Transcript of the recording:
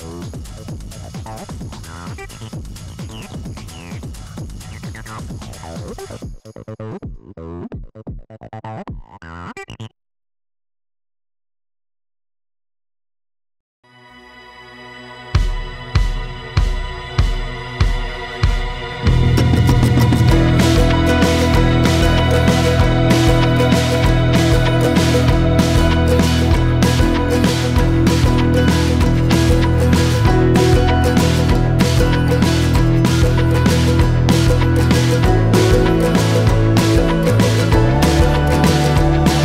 (no speech)